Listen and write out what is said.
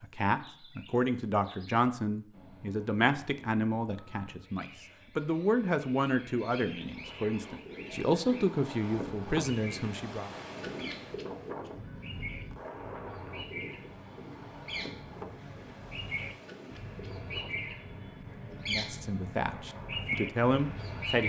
A cat, according to Dr. Johnson, is a domestic animal that catches mice. But the word has one or two other meanings. For instance, she also took a few youthful prisoners whom she brought. Nests in the thatch. To tell him, said